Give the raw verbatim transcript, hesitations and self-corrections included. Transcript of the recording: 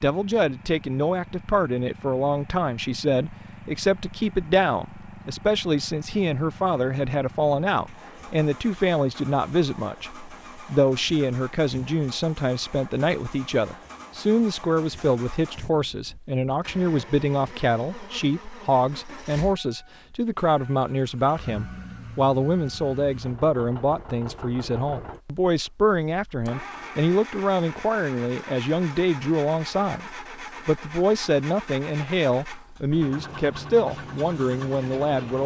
Devil Jed had taken no active part in it for a long time, she said, except to keep it down, especially since he and her father had had a falling out, and the two families did not visit much, though she and her cousin June sometimes spent the night with each other. Soon the square was filled with hitched horses, and an auctioneer was bidding off cattle, sheep, hogs, and horses to the crowd of mountaineers about him, while the women sold eggs and butter and bought things for use at home. The boys spurring after him, and he looked around inquiringly as young Dave drew alongside. But the boy said nothing, and Hale, amused, kept still, wondering when the lad would